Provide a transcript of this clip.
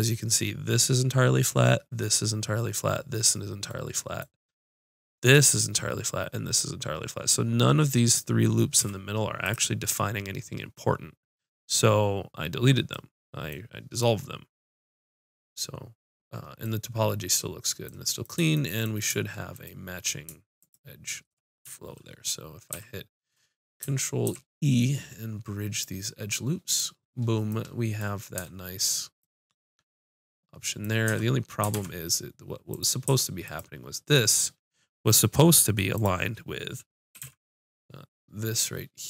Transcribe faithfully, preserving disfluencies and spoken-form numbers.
As you can see, this is entirely flat, this is entirely flat, this is entirely flat. This is entirely flat, and this is entirely flat. So none of these three loops in the middle are actually defining anything important. So I deleted them. I, I dissolved them. So, uh, and the topology still looks good, and it's still clean, and we should have a matching edge flow there. So if I hit Control E and bridge these edge loops, boom, we have that nice option there. The only problem is that what, what was supposed to be happening was this was supposed to be aligned with uh, this right